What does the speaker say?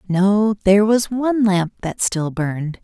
No, there was one lamp that still burned.